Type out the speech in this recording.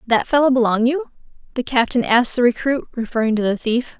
"That fellow belong you?" the captain asked the recruit, referring to the thief.